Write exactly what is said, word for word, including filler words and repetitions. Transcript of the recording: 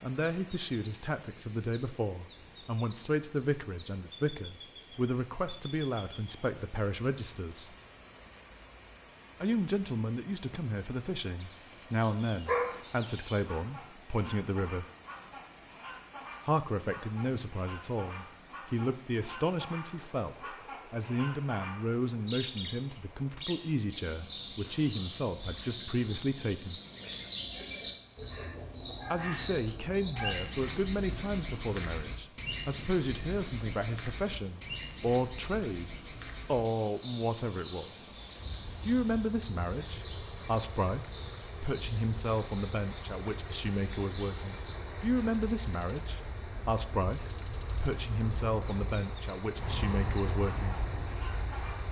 and there he pursued his tactics of the day before, and went straight to the vicarage and its vicar, with a request to be allowed to inspect the parish registers. "A young gentleman that used to come here for the fishing, now and then," answered Claiborne, pointing at the river. Harker affected no surprise at all. He looked the astonishment he felt as the younger man rose and motioned him to the comfortable easy-chair which he himself had just previously taken. "As you say, he came here for a good many times before the marriage. I suppose you'd hear something about his profession, or trade, or whatever it was. Do you remember this marriage?" asked Bryce, perching himself on the bench at which the shoemaker was working. "Do you remember this marriage?" asked Bryce, perching himself on the bench at which the shoemaker was working.